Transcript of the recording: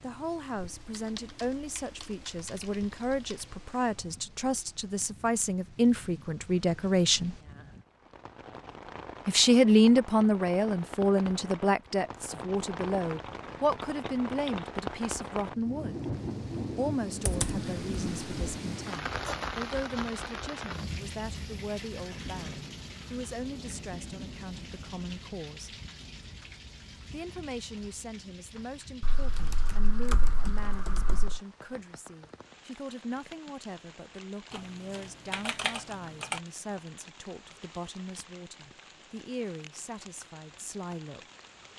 The whole house presented only such features as would encourage its proprietors to trust to the sufficing of infrequent redecoration. If she had leaned upon the rail and fallen into the black depths of water below, what could have been blamed but a piece of rotten wood? Almost all had their reasons for discontent, although the most legitimate was that of the worthy old baron, who was only distressed on account of the common cause. The information you sent him is the most important and moving a man in his position could receive. She thought of nothing whatever but the look in Amira's downcast eyes when the servants had talked of the bottomless water, the eerie, satisfied, sly look.